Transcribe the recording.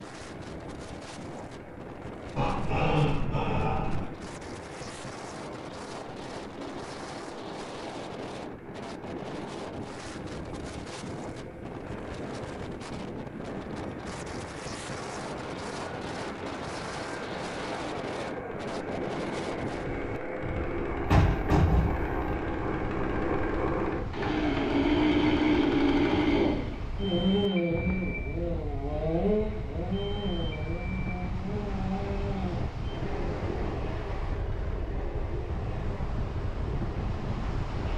(no speech)